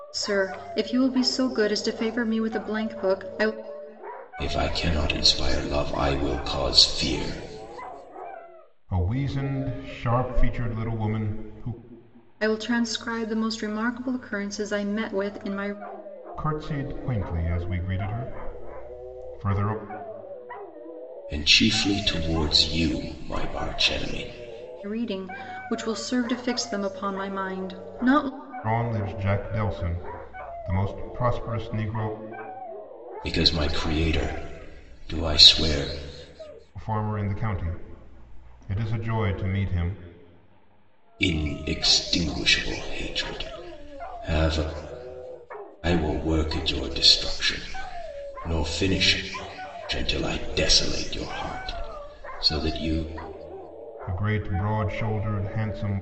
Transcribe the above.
Sir, if you will be so good as to favor me with a blank book, I will... If I cannot inspire love, I will cause fear. A weazened, sharp-featured little woman who... I will transcribe the most remarkable occurrences I met with in my... curtsied quaintly as we greeted her. Further up... and chiefly towards you, my archenemy. Reading, which will serve to fix them upon my mind. Not... on lives Jack Delson, the most prosperous Negro... because my creator, do I swear... a farmer in the county. It is a joy to meet him. Inextinguishable hatred. However, I will work at your destruction, nor finish until I desolate your heart, so that you... a great, broad-shouldered, handsome...